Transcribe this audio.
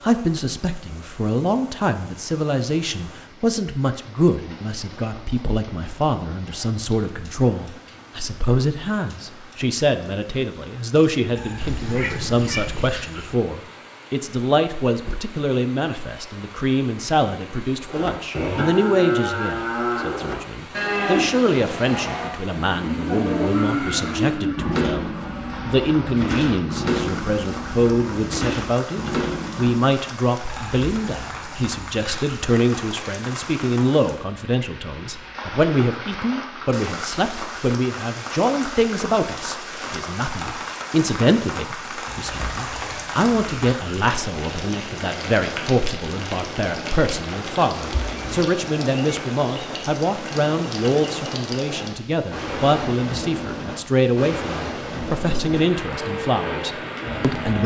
I've been suspecting for a long time that civilization wasn't much good unless it got people like my father under some sort of control. I suppose it has, she said meditatively, as though she had been thinking over some such question before. Its delight was particularly manifest in the cream and salad it produced for lunch. "And the new age is here," said Sir Richmond. "There's surely a friendship between a man and a woman will not be subjected to, well, the inconveniences your present code would set about it. We might drop Belinda," he suggested, turning to his friend and speaking in low, confidential tones. "But when we have eaten, when we have slept, when we have jolly things about us, it is nothing. Incidentally," he said, "I want to get a lasso over the neck of that very forcible and barbaric person, your father." Sir Richmond and Miss Grammont had walked round the old circumvallation together, but Belinda Seyffert had strayed away from them, professing an interest in flowers. And